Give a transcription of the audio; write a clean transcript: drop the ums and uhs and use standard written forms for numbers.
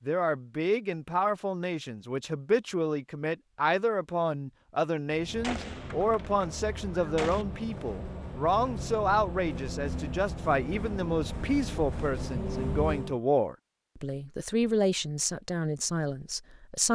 There are big and powerful nations which habitually commit either upon other nations or upon sections of their own people wrongs so outrageous as to justify even the most peaceful persons in going to war. The three relations sat down in silence.